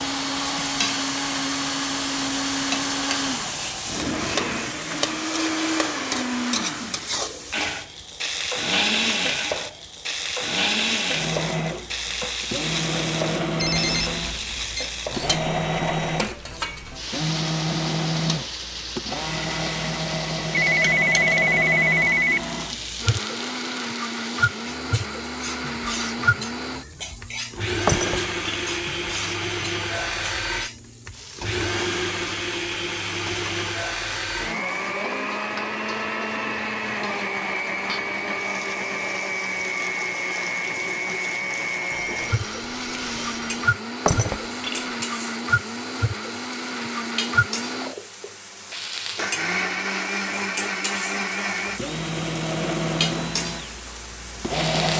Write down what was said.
(no speech)